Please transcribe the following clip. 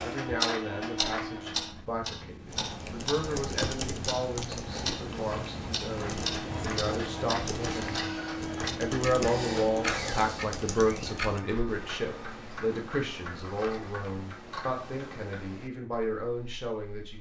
Every now and then the passage bifurcated. The burglar was evidently following some secret marks of his own, and neither stopped nor listened. Everywhere along the walls, packed like the berths upon an immigrant ship, lay the Christians of old Rome. Not think, Kennedy, even by your own showing that you